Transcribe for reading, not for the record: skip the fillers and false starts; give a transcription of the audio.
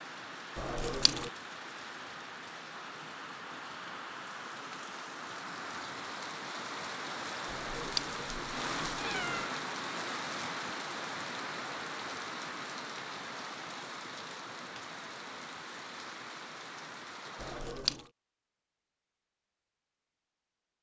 (no speech)